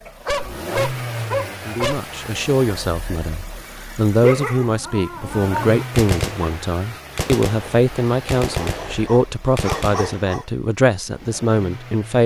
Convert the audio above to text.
Be much, assure yourself, madam, and those of whom I speak performed great things at one time. She will have faith in my counsel. She ought to profit by this event to address at this moment in favour